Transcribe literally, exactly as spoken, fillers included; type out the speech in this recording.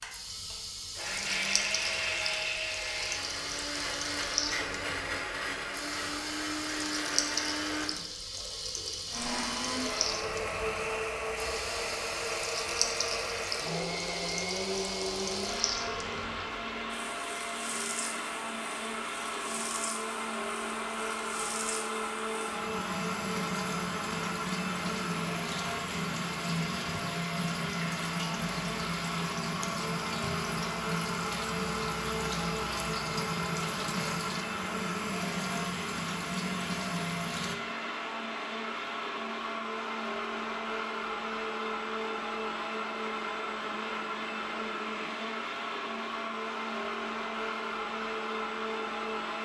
(no speech)